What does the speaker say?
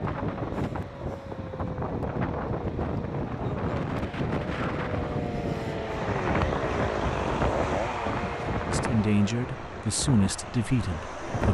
Endangered, the soonest defeated.